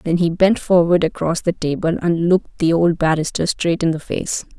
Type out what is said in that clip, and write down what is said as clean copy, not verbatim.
Then he bent forward across the table and looked the old barrister straight in the face.